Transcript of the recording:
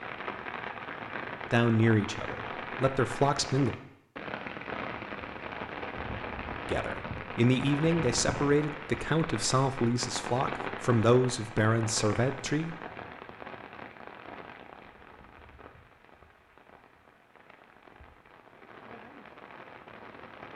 Down near each other, let their flocks mingle. Together. In the evening they separated the Count of Saint Felice's flock from those of Baron Servetri.